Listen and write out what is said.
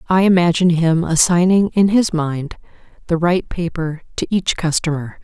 I imagine him assigning in his mind the right paper to each customer.